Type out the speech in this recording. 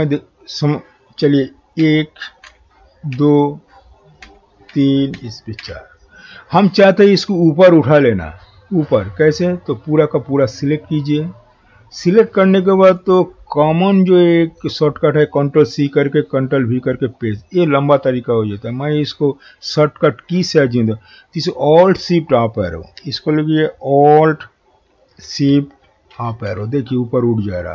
चलिए 1 2 3 इस पे 4। हम चाहते हैं इसको ऊपर उठा लेना। ऊपर कैसे? तो पूरा का पूरा सिलेक्ट कीजिए। सिलेक्ट करने के बाद तो कॉमन जो एक शॉर्टकट है Ctrl+C करके Ctrl+V करके पेस्ट, ये लंबा तरीका हो जाता है। मैं इसको शॉर्टकट की से अजीम दो, इसे Alt+Shift+Up एरो, इसको लगिए Alt+Shift+Up एरो, देखिए ऊपर उठ जा रहा है।